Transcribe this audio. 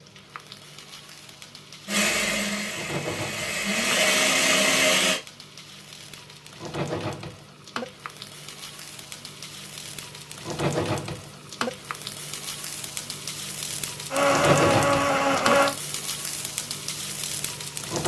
(no speech)